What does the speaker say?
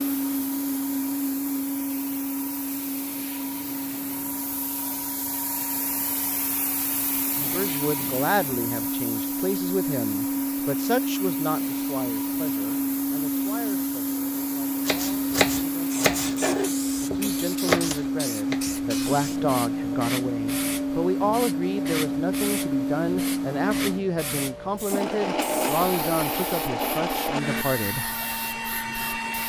Neighbors would gladly have changed places with him, but such was not the squire's pleasure, and the squire's pleasure was like the two gentlemen regretted that Black Dog had got away. But we all agreed there was nothing to be done, and after he had been complimented, Long John took up his crutch and departed.